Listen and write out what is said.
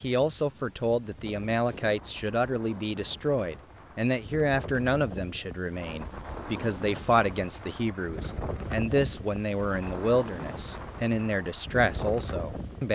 He also foretold that the Amalekites should utterly be destroyed, and that hereafter none of them should remain, because they fought against the Hebrews, and this when they were in the wilderness, and in their distress also.